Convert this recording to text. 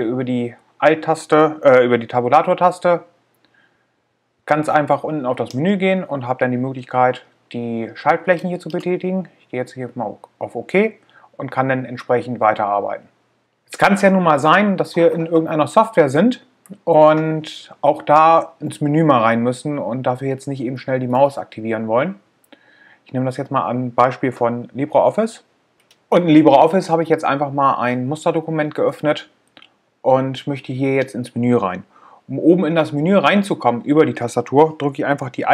über die Alt-Taste, über die Tabulator-Taste ganz einfach unten auf das Menü gehen und habe dann die Möglichkeit, die Schaltflächen hier zu betätigen. Ich gehe jetzt hier mal auf OK und kann dann entsprechend weiterarbeiten. Jetzt kann es ja nun mal sein, dass wir in irgendeiner Software sind und auch da ins Menü mal rein müssen und dafür jetzt nicht eben schnell die Maus aktivieren wollen. Ich nehme das jetzt mal am Beispiel von LibreOffice. Und in LibreOffice habe ich jetzt einfach mal ein Musterdokument geöffnet und möchte hier jetzt ins Menü rein. Um oben in das Menü reinzukommen über die Tastatur, drücke ich einfach die